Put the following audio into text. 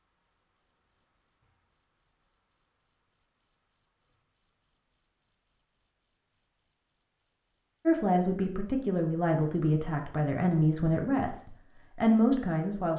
Fur flies would be particularly liable to be attacked by their enemies when at rest, and most kinds, while